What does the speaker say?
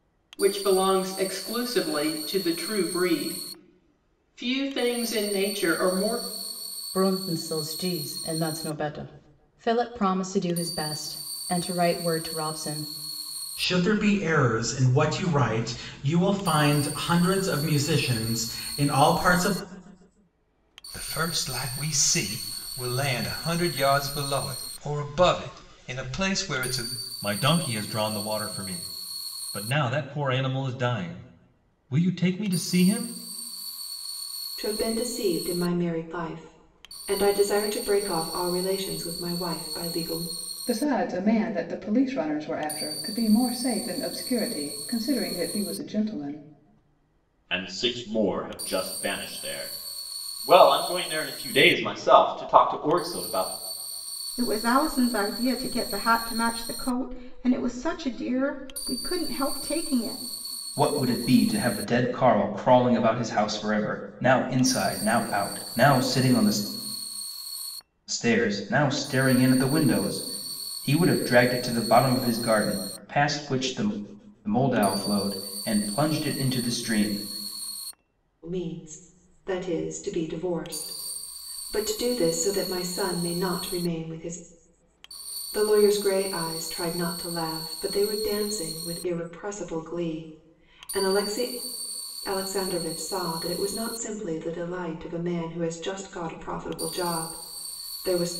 which belongs exclusively to the true breed. Few things in nature are more... Brunton sells cheese, and that's no better. Philip promised to do his best, and to write word to Robson. Should there be errors in what you write, you will find hundreds of musicians in all parts of... The first light we see will land 100 yards below it, or above it, in a place where it's a... My donkey has drawn the water for me, but now that poor animal is dying. Will you take me to see him? To have been deceived in my married life, and I desire to break off all relations with my wife by legal... Besides, a man that the police runners were after could be more safe in obscurity, considering that he was a gentleman. And 6 more have just vanished there. Well, I'm going there in a few days myself to talk to Orgsild about... It was Allison's idea to get the hat to match the coat, and it was such a dear, we couldn't help taking it. What would it be to have the dead Carl crawling about his house forever, now inside, now out, now sitting on the stairs, now staring in at the windows? He would have dragged it to the bottom of his garden, past which the Moldau flowed, and plunged it into the stream. Means, that is, to be divorced. But to do this so that my son may not remain with his... The lawyer's gray eyes tried not to laugh, but they were dancing with irrepressible glee, and Alexei Alexandrovich saw that it was not simply the delight of a man who has just got a profitable job. There was